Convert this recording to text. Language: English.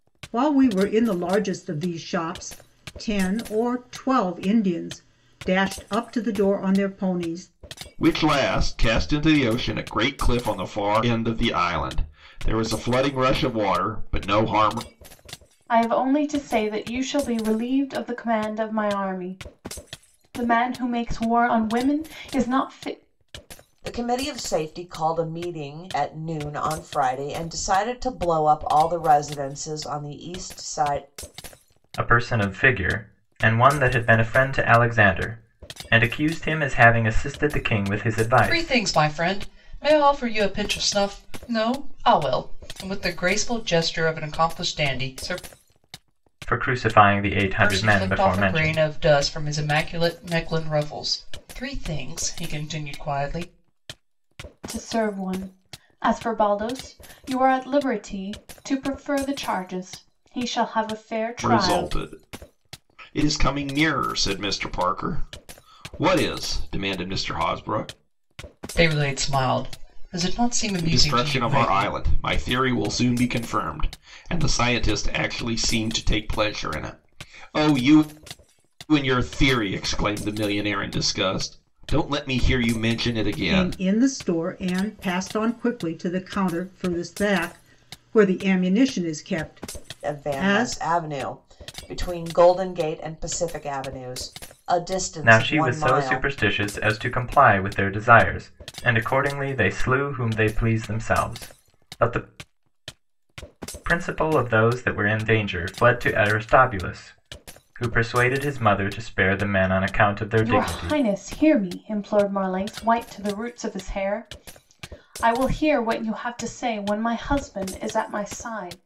While we were in the largest of these shops, 10 or 12 Indians dashed up to the door on their ponies, which last cast into the ocean a great cliff on the far end of the island. There was a flooding rush of water, but no harm. I have only to say that you shall be relieved of the command of my army. The man who makes war on women is not fit. The Committee of Safety called a meeting at noon on Friday and decided to blow up all the residences on the east side. A person of figure, and one that had been a friend to Alexander, and accused him as having assisted the king with his advice. 3 things, my friend. May I offer you a pinch of snuff? No? I will. And with the graceful gesture of an accomplished dandy, Sir... For crucifying the 800 men before mentioned. A grain of dust from his immaculate Mechlin ruffles. 3 things, he continued quietly. To serve one. As for Baldos, you are at liberty to prefer the charges. He shall have a fair trial. Resulted. It is coming nearer, said Mr. Parker. What is? Demanded Mr. Hosbrook. Déroulède smiled. Does it not seem amusing? The destruction of our island. My theory will soon be confirmed, and the scientists actually seem to take pleasure in it. Oh, you and your theory, exclaimed the millionaire in disgust. Don't let me hear you mention it again. Came in the store and passed on quickly to the counter furthest back, where the ammunition is kept. Of Van Ness Avenue, between Golden Gate and Pacific Avenues, a distance Now she was so superstitious as to comply with their desires, and accordingly they slew whom they pleased themselves. But the principal of those that were in danger fled to Aristobulus, who persuaded his mother to spare the men on account of their dignity. Your Highness, hear me, implored Marlanx, white to the roots of his hair. I will hear what you have to say when my husband is at my side.